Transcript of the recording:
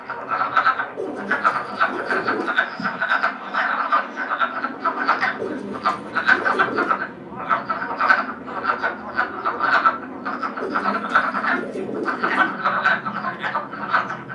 (no speech)